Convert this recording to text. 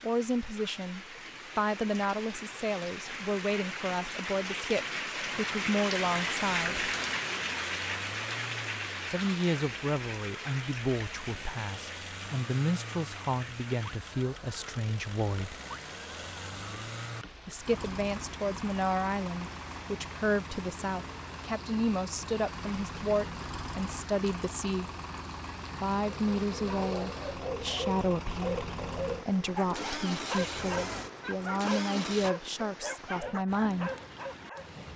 Oars in position, 5 of the Nautilus's sailors were waiting for us aboard the skiff, which was moored alongside. 7 years of revelry and debauch were past, and the minstrel's heart began to feel a strange void. The skiff advanced towards Mannar Island, which curved to the south. Captain Nemo stood up from his thwart and studied the sea. 5 meters away, a shadow appeared and dropped 3 feet clear. The alarming idea of sharks crossed my mind.